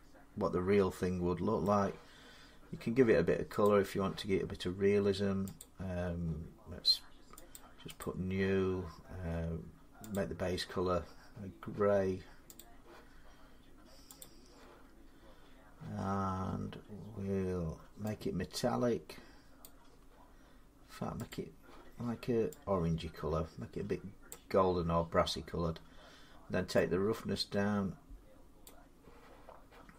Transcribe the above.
what the real thing would look like. You can give it a bit of colour if you want to get a bit of realism. Let's just put new, make the base colour a grey, and we'll make it metallic. In fact, make it like a orangey colour, make it a bit golden or brassy coloured. Then take the roughness down